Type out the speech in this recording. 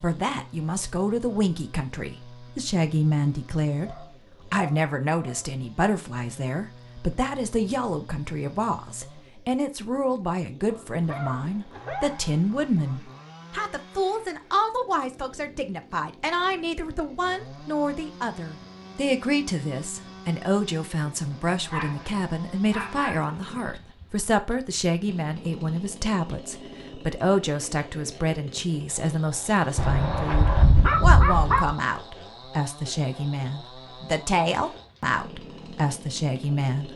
For that you must go to the Winkie Country," the Shaggy Man declared. "I've never noticed any butterflies there, but that is the Yellow Country of Oz, and it's ruled by a good friend of mine, the Tin Woodman." "How the fools and all the wise folks are dignified, and I'm neither the one nor the other." They agreed to this, and Ojo found some brushwood in the cabin and made a fire on the hearth. For supper, the Shaggy Man ate one of his tablets, but Ojo stuck to his bread and cheese as the most satisfying food. "What won't come out?" asked the Shaggy Man. "The tail?" "Out," asked the Shaggy Man.